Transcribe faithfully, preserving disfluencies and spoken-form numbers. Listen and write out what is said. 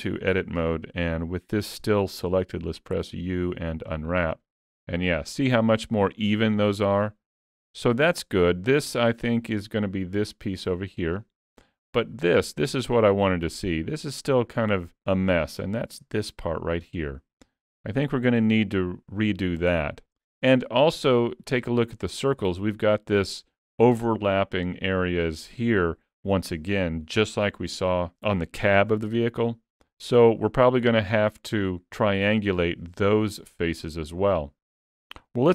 to edit mode, and with this still selected, let's press U and unwrap. And yeah, see how much more even those are? So that's good. This, I think, is going to be this piece over here. But this, this is what I wanted to see. This is still kind of a mess, and that's this part right here. I think we're going to need to redo that. And also, take a look at the circles. We've got this overlapping areas here once again, just like we saw on the cab of the vehicle. So we're probably going to have to triangulate those faces as well. Well, let's